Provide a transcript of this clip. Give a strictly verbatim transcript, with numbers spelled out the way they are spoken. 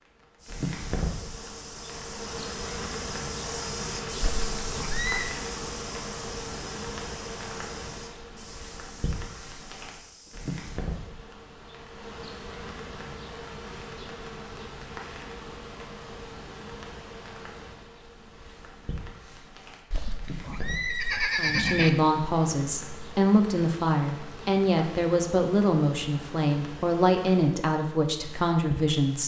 She made long pauses, and looked in the fire, and yet there was but little motion of flame, or light in it out of which to conjure visions.